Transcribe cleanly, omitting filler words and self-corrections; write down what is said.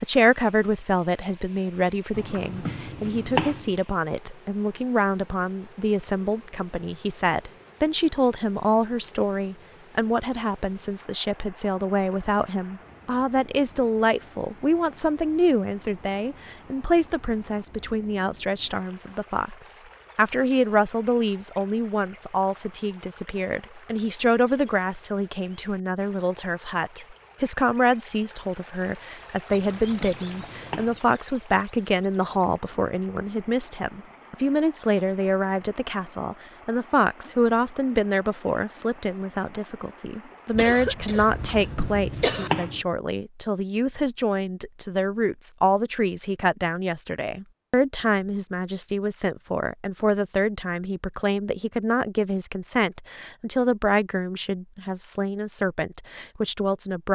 A chair covered with velvet had been made ready for the King, and he took his seat upon it, and looking round upon the assembled company, he said. Then she told him all her story, and what had happened since the ship had sailed away without him. "Ah, that is delightful! We want something new," answered they, and placed the Princess between the outstretched arms of the fox. After he had rustled the leaves only once all fatigue disappeared, and he strode over the grass till he came to another little turf hut. His comrades seized hold of her as they had been bidden, and the fox was back again in the hall before anyone had missed him. A few minutes later they arrived at the castle, and the fox, who had often been there before, slipped in without difficulty. "The marriage cannot take place," he said shortly, "till the youth has joined to their roots all the trees he cut down yesterday." The third time his Majesty was sent for, and for the third time he proclaimed that he could not give his consent until the bridegroom should have slain a serpent which dwelt in a